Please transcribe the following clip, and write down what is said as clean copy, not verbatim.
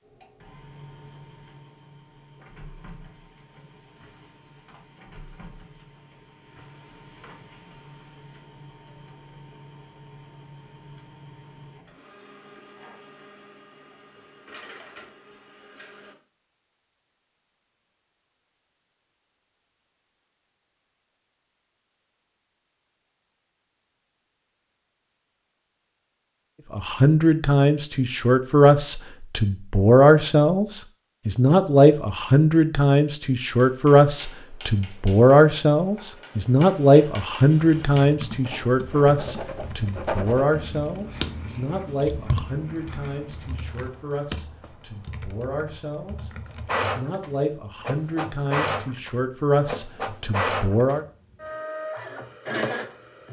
100 times too short for us to bore ourselves? Is not life 100 times too short for us to bore ourselves? Is not life 100 times too short for us to bore ourselves? Is not life 100 times too short for us to bore ourselves? Is not life 100 times too short for us to bore ourselves?